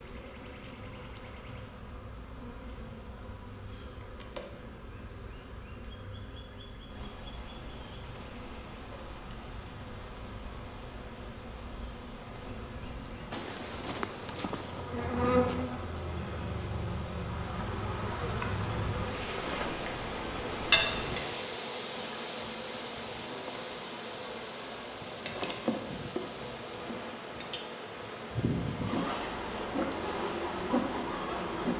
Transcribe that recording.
(no speech)